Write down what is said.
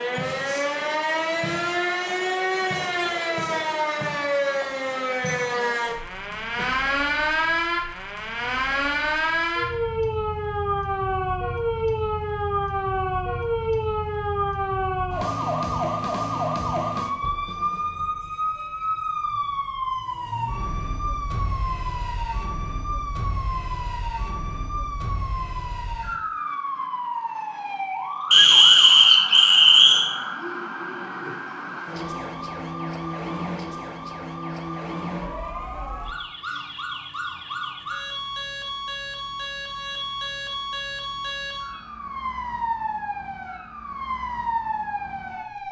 (no speech)